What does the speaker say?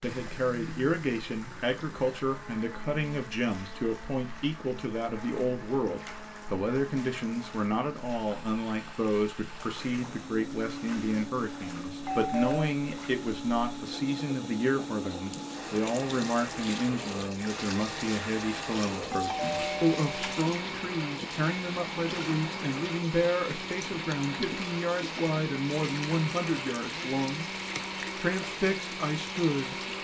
They had carried irrigation, agriculture, and the cutting of gems to a point equal to that of the Old World. The weather conditions were not at all unlike those which precede the great West Indian hurricanes, but knowing it was not the season of the year for them, they all remarked in the engine room that there must be a heavy storm approaching. Of strong trees, tearing them up by the roots and leaving bare a space of ground 15 yards wide and more than 100 yards long. Transfixed I stood,